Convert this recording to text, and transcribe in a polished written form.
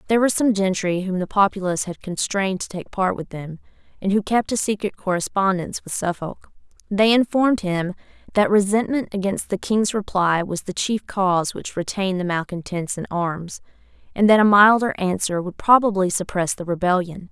There were some gentry whom the populace had constrained to take part with them, and who kept a secret correspondence with Suffolk. They informed him that resentment against the king's reply was the chief cause which retained the malcontents in arms, and that a milder answer would probably suppress the rebellion.